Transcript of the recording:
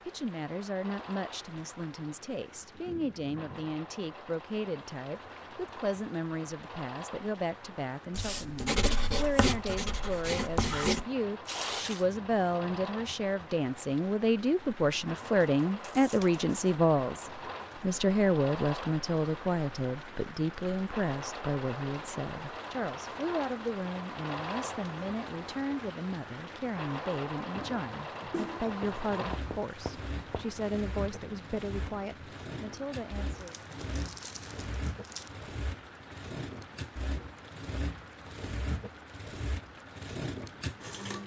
Kitchen matters are not much to Miss Linton's taste, being a dame of the antique, brocaded type, with pleasant memories of the past that go back to Bath and Cheltenham, where in her days of glory as hers of youth, she was a belle and did her share of dancing, with a due proportion of flirting, at the Regency balls. Mr. Harewood left Matilda quieted, but deeply impressed by what he had said. Charles flew out of the room, and in less than a minute returned with the mother, carrying a babe in each arm. "I beg your pardon, of course," she said in a voice that was bitterly quiet. Matilda answered,